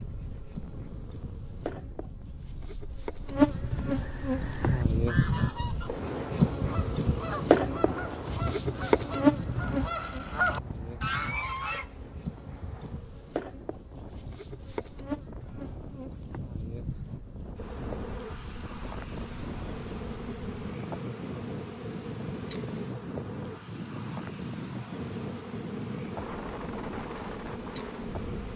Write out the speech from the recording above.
(no speech)